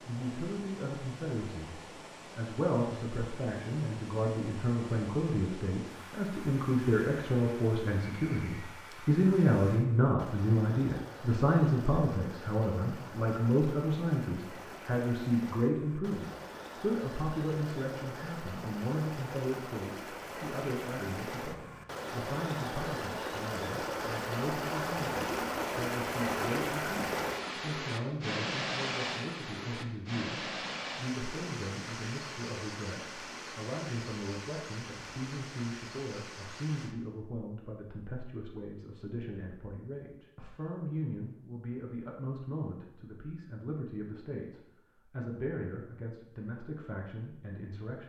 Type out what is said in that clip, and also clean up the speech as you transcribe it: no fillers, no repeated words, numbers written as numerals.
the utility of the Confederacy, as well to suppress faction and to guard the internal tranquility of states, as to increase their external force and security, is in reality not a new idea. The science of politics, however, like most other sciences, has received great improvement. Should a popular insurrection happen in one of the Confederate states, the others are able to go. The science of politics, however, like most other sciences, has received great improvement. Since now and then, the publicity comes into view, we defend them with a mixture of regret, arising from the reflection that seasoned Jews before us are soon to be overwhelmed by the tempestuous waves of sedition and party rage. A firm union will be of the utmost moment to the peace and liberty of the states, as a barrier against domestic faction and insurrection.